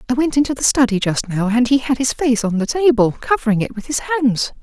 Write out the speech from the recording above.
I went into the study just now, and he had his face on the table, covering it with his hands.